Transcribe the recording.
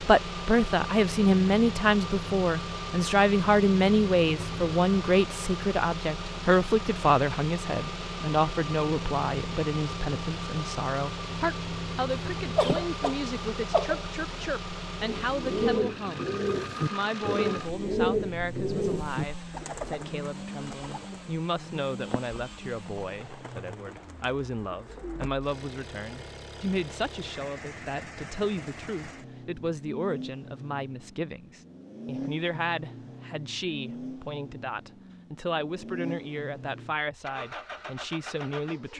But, Bertha, I have seen him many times before, and striving hard in many ways for one great sacred object." Her afflicted father hung his head, and offered no reply, but in his penitence and sorrow. "Hark! How the cricket joins the music with its chirp, chirp, chirp, and how the kettle hums. If my boy in the golden South Americas was alive," said Caleb, trembling. "You must know that when I left here a boy," said Edward, "I was in love, and my love was returned. You made such a show of it that, to tell you the truth, it was the origin of my misgivings. Neither had she," pointing to Dot, "until I whispered in her ear at that fireside, and she so nearly betrayed